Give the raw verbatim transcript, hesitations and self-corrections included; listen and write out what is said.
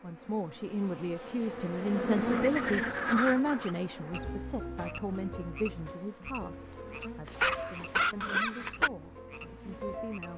Once more she inwardly accused him of insensibility, and her imagination was beset by tormenting visions of his past. I'd seen it happen to him before, into a female.